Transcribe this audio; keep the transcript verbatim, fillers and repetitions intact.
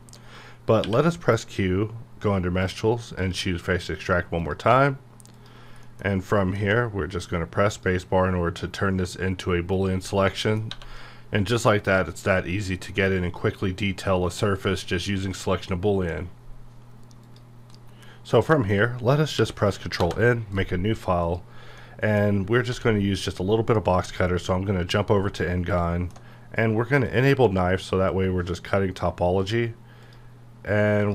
But let us press Q, go under Mesh Tools, and choose Face Extract one more time. And from here, we're just going to press spacebar in order to turn this into a Boolean selection. And just like that, it's that easy to get in and quickly detail a surface just using selection of Boolean. So from here, let us just press Control N, make a new file, and we're just going to use just a little bit of box cutter. So I'm going to jump over to Ngon, and we're going to enable knife, so that way we're just cutting topology. And